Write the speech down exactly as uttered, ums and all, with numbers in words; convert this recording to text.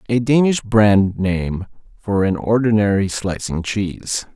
a Danish brand name for an ordinary slicing cheese.